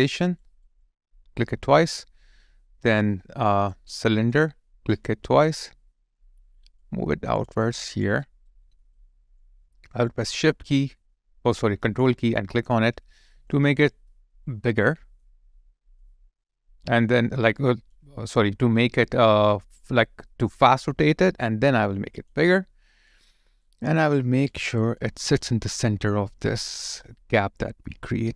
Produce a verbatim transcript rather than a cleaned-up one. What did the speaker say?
click it twice. Then uh, cylinder, click it twice. Move it outwards here. I'll press Shift key, oh sorry, Control key and click on it to make it bigger. And then like, uh, sorry, to make it uh, like to fast rotate it, and then I will make it bigger. And I will make sure it sits in the center of this gap that we create.